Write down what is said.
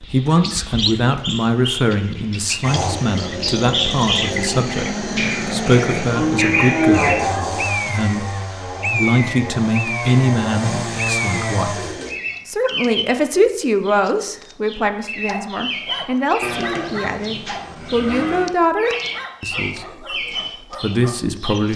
He once, and without my referring in the slightest manner to that part of the subject, spoke of her as a good girl, and likely to make any man an excellent wife. Certainly, if it suits you, Rose, replied Mr. Dinsmore. And Elsie, he added, will you go, daughter? But this is probably